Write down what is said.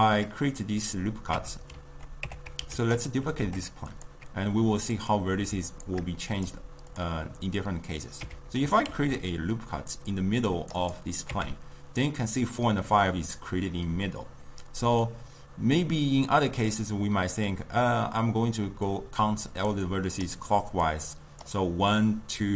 I create this loop cut. So let's duplicate this point, and we will see how vertices will be changed in different cases. So if I create a loop cut in the middle of this plane, then you can see 4 and 5 is created in middle. So maybe in other cases we might think I'm going to go count all the vertices clockwise. So 1, 2,